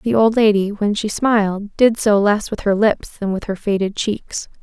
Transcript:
The old lady, when she smiled, did so less with her lips than with her faded cheeks.